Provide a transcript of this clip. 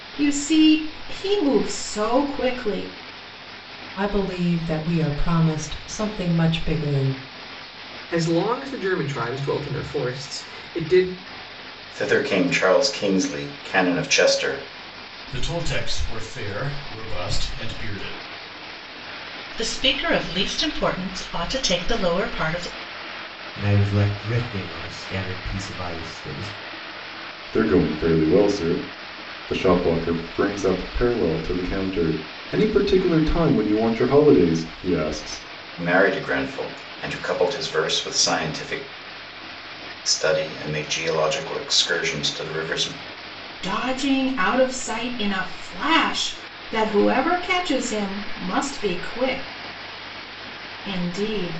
You see, he moves so quickly. I believe that we are promised something much bigger. As long as the German tribes dwelt in their forests, it did... Thither came Charles Kingsley, Canon of Chester. The Toltecs were fair, robust, and bearded. The speaker of least importance ought to take the lower part of the... And I was left drifting on a scattered piece of ice that was... They're going fairly well, sir. The shopwalker brings up parallel to the counter. Any particular time when you want your holidays, he asks. He married a Grenfell, and who coupled his verse with scientific study and made geological excursions to the rivers. Dodging out of sight in a flash, that whoever catches him must be quick. Indeed.